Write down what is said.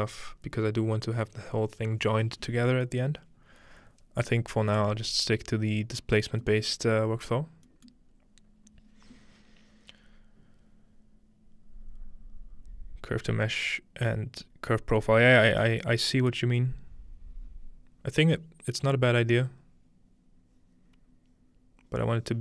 because I do want to have the whole thing joined together at the end. I think for now I'll just stick to the displacement based workflow. Curve to mesh and curve profile. Yeah, I see what you mean. I think it's not a bad idea, but I want it to